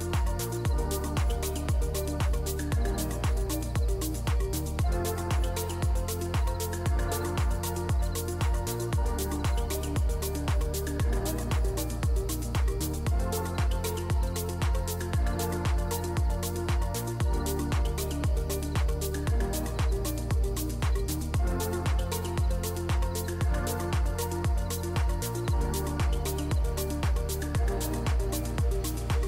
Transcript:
(no speech)